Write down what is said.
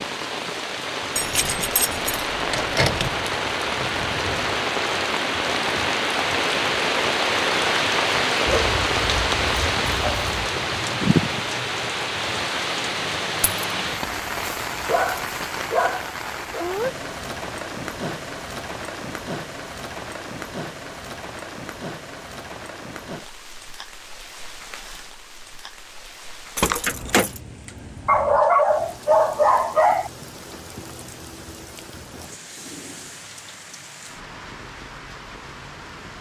(no speech)